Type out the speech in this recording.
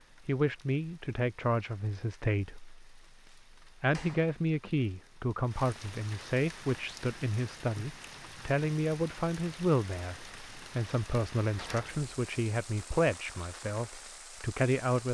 He wished me to take charge of his estate, and he gave me a key to a compartment in the safe which stood in his study, telling me I would find his will there, and some personal instructions which he had me pledge myself to carry out with